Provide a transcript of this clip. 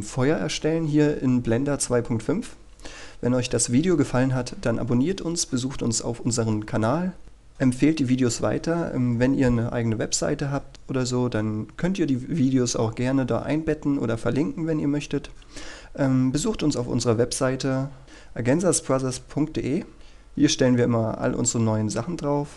Feuer erstellen hier in Blender 2.5. Wenn euch das Video gefallen hat, dann abonniert uns, besucht uns auf unserem Kanal, empfehlt die Videos weiter. Wenn ihr eine eigene Webseite habt oder so, dann könnt ihr die Videos auch gerne da einbetten oder verlinken, wenn ihr möchtet. Besucht uns auf unserer Webseite agenzasbrothers.de. Hier stellen wir immer all unsere neuen Sachen drauf.